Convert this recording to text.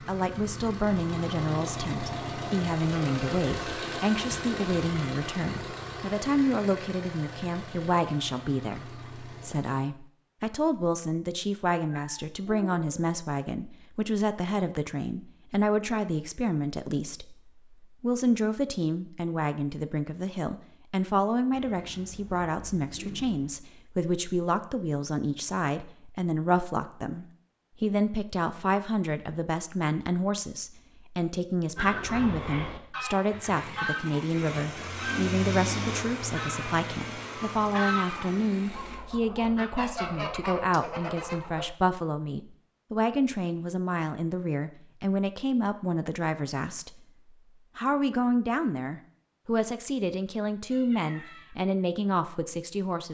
A light was still burning in the general's tent, he having remained awake, anxiously awaiting my return. "By the time you are located in your camp, your wagon shall be there," said I. I told Wilson, the chief wagon master, to bring on his mess wagon, which was at the head of the train, and I would try the experiment at least. Wilson drove the team and wagon to the brink of the hill, and following my directions he brought out some extra chains, with which we locked the wheels on each side, and then rough locked them. He then picked out 500 of the best men and horses, and taking his pack train with him, started south for the Canadian River, leaving the rest of the troops at the supply camp. The following afternoon, he again requested me to go out and get some fresh buffalo meat. The wagon train was a mile in the rear, and when it came up, one of the drivers asked, "How are we going down there?" "Who has succeeded in killing 2 men and in making off with 60 horses